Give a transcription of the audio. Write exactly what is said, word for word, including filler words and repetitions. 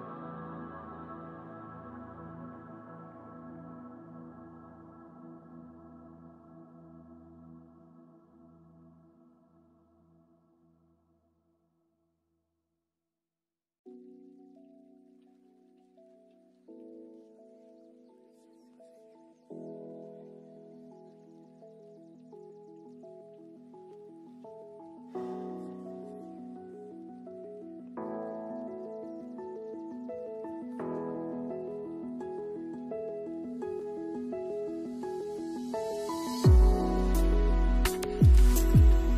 (no speech)